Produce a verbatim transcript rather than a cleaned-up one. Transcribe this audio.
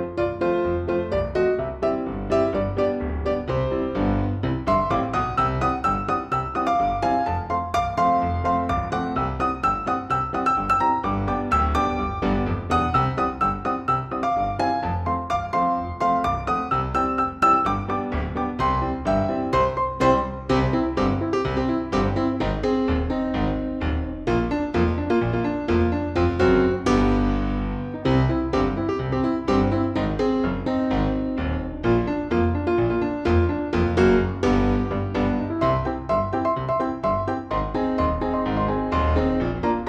(no speech)